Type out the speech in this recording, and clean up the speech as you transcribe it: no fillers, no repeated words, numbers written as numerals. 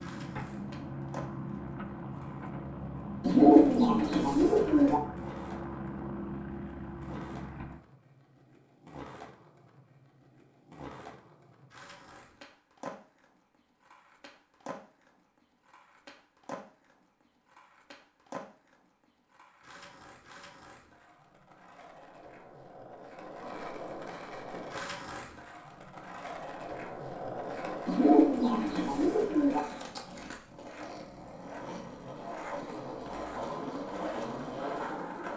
(no speech)